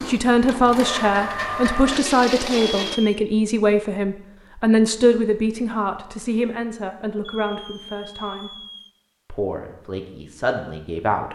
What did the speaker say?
She turned her father's chair and pushed aside the table to make an easy way for him, and then stood with a beating heart to see him enter and look around for the first time. Poor Flaky suddenly gave out